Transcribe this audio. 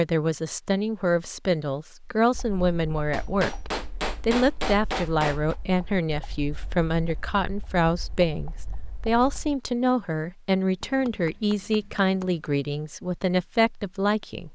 There was a stunning whir of spindles. Girls and women were at work. They looked after Lyra and her nephew from under cotton frowsed bangs. They all seemed to know her, and returned her easy, kindly greetings with an effect of liking.